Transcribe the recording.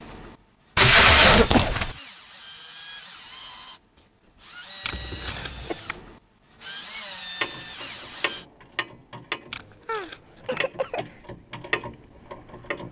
(no speech)